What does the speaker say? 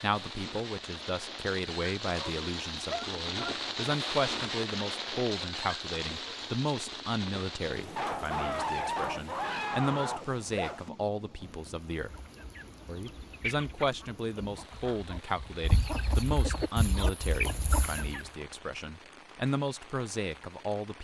Now the people, which is thus carried away by the illusions of glory, is unquestionably the most cold and calculating, the most unmilitary, if I may use the expression, and the most prosaic of all the peoples of the earth. Is unquestionably the most cold and calculating, the most unmilitary, if I may use the expression, and the most prosaic of all the